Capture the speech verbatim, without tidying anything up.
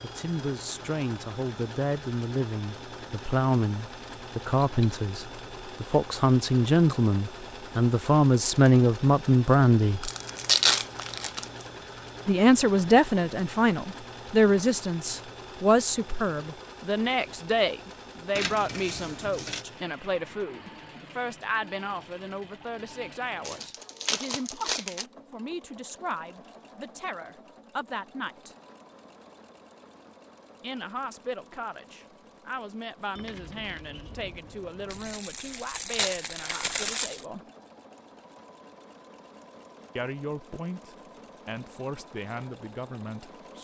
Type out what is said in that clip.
The timbers strain to hold the dead and the living, the ploughmen, the carpenters, the fox-hunting gentlemen, and the farmers smelling of mutton brandy. The answer was definite and final. Their resistance was superb. The next day, they brought me some toast and a plate of food. The first I'd been offered in over thirty-six hours. It is impossible for me to describe the terror of that night. In the hospital cottage, I was met by Missus Herndon and taken to a little room with two white beds and a hospital table. Carry your point and force the hand of the government